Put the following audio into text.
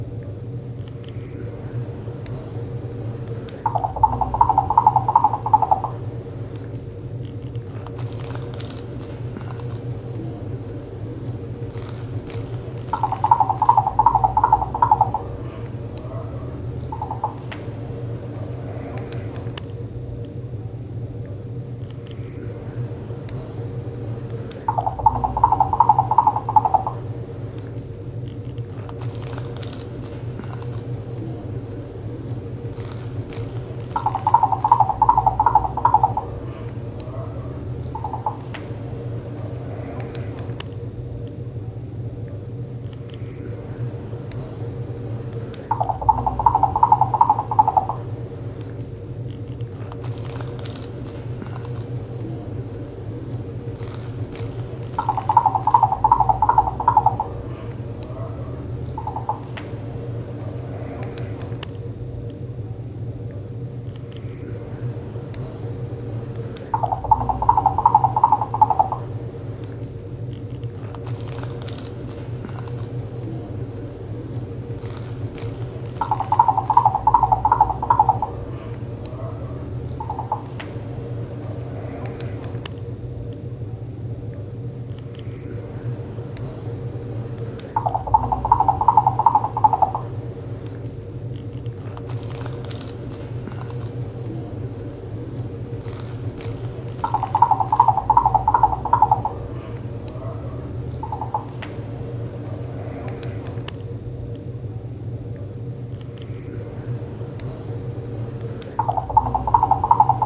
(no speech)